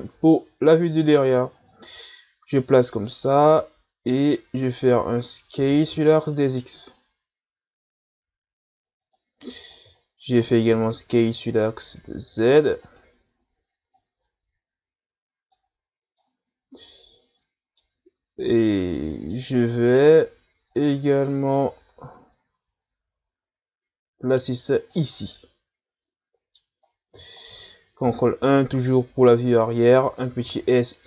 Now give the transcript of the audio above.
Pour la vue de derrière, je place comme ça et je vais faire un scale sur l'axe des X. J'ai fait également scale sur l'axe de Z. Et je vais également placer ça ici. CTRL 1 toujours pour la vue arrière, un petit S